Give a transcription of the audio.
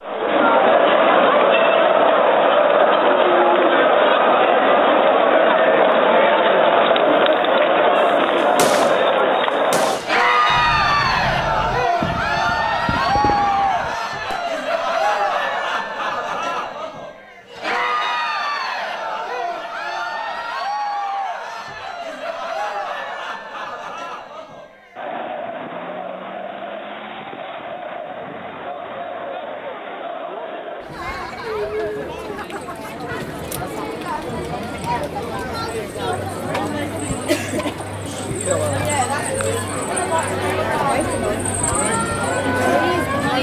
(no speech)